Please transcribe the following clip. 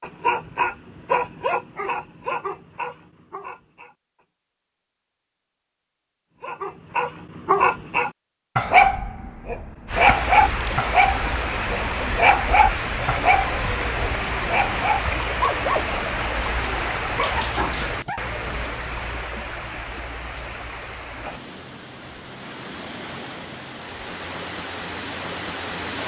(no speech)